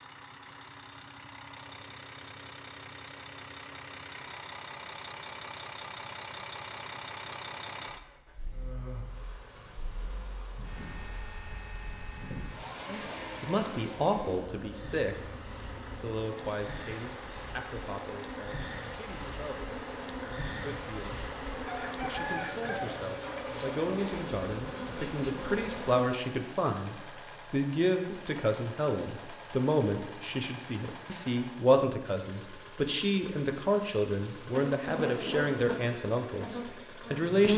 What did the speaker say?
It must be awful to be sick, soliloquized Katy, after Papa was gone. Katy didn't know a good deal, but she consoled herself by going into the garden and picking the prettiest flowers she could find to give to Cousin Helen the moment she should see her. Lucy wasn't a cousin, but she and the Carr children were in the habit of sharing their aunts and uncles, and relations